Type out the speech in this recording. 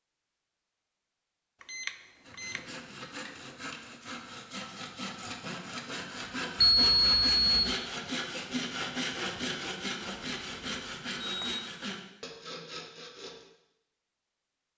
(no speech)